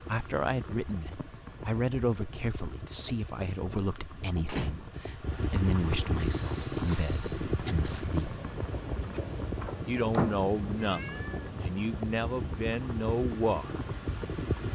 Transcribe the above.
After I had written it, I read it over carefully to see if I had overlooked anything, and then wished myself in bed and asleep. You don't know nothing, and you've never been no walker.